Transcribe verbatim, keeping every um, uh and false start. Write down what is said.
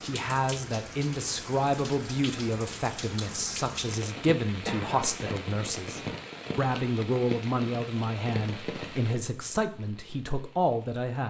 He has that indescribable beauty of effectiveness such as is given to hospital nurses. Grabbing the roll of money out of my hand, in his excitement he took all that I had.